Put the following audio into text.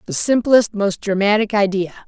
The simplest, most dramatic idea.